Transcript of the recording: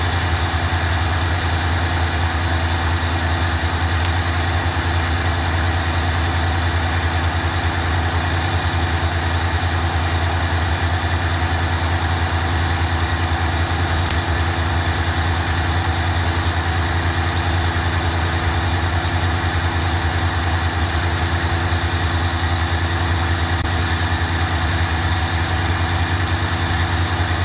(no speech)